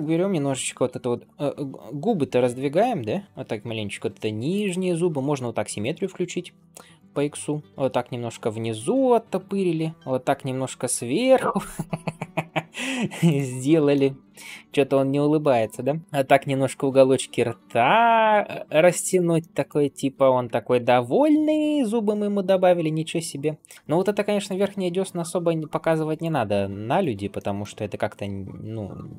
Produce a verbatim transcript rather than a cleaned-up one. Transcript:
Берем немножечко вот это вот, э, губы-то раздвигаем, да? Вот так маленечко, вот это нижние зубы, можно вот так симметрию включить по иксу. Вот так немножко внизу оттопырили, вот так немножко сверху сделали. Что-то он не улыбается, да? А так немножко уголочки рта растянуть, такой типа он такой довольный, зубы мы ему добавили, ничего себе. Но вот это, конечно, верхние десны особо показывать не надо на люди, потому что это как-то, ну,